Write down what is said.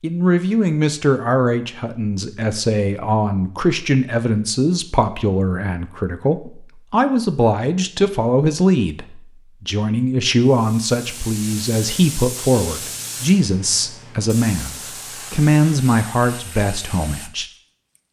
In reviewing Mr. R.H. Hutton's essay on Christian Evidences, Popular and Critical, I was obliged to follow his lead, joining issue on such pleas as he put forward. Jesus, as a man, commands my heart's best homage.